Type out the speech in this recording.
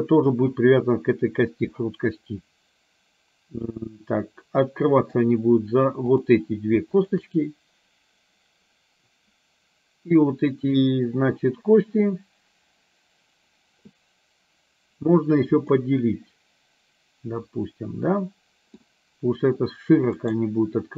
тоже будет привязан к этой кости, к хруст-кости. Так, открываться они будут за вот эти две косточки. И вот эти, значит, кости можно еще поделить, допустим, да, потому что это широко они будут открываться.